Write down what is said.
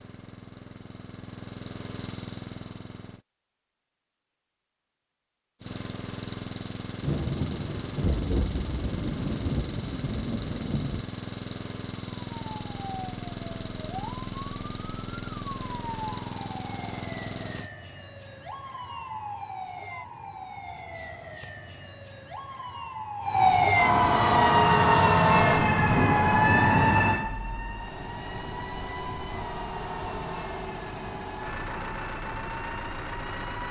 (no speech)